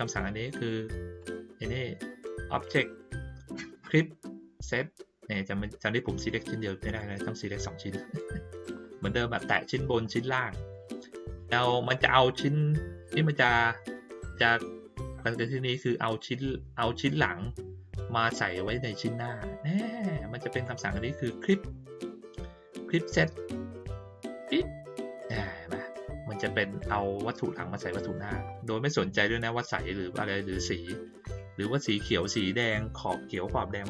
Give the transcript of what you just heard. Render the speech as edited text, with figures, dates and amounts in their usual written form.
คำสั่งอันนี้คือนี่ object clip set เนี่ยจำได้ผม select ชิ้นเดียวไม่ได้เลยต้อง select 2 ชิ้น เหมือนเดิมแบบแตะชิ้นบนชิ้นล่างแล้วมันจะเอาชิ้นที่มันจะการเกิดที่นี้คือเอาชิ้นหลังมาใส่ไว้ในชิ้นหน้ามันจะเป็นคำสั่งอันนี้คือ clip set ปิ๊บมันจะเป็นเอาวัตถุหลังมาใส่วัตถุหน้าโดยไม่สนใจด้วยนะว่าใสหรืออะไรหรือสีหรือว่าสีเขียวสีแดงขอบเขียวขอบแดง